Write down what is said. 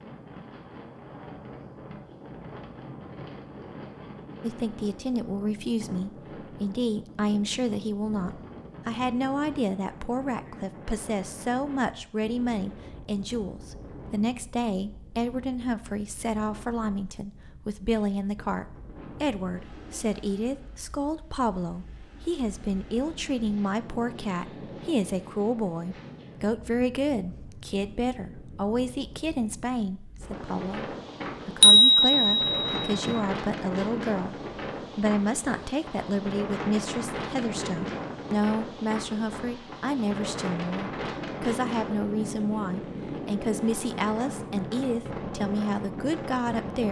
We think the attendant will refuse me. Indeed, I am sure that he will not. I had no idea that poor Ratcliffe possessed so much ready money and jewels. The next day, Edward and Humphrey set off for Lymington, with Billy in the cart. "Edward," said Edith, "scold Pablo. He has been ill-treating my poor cat. He is a cruel boy." "Goat very good, kid better. Always eat kid in Spain," said Pablo. "I call you Clara, because you are but a little girl. But I must not take that liberty with Mistress Heatherstone. No, Master Humphrey, I never steal more, because I have no reason why, and because Missy Alice and Edith tell me how the good God up there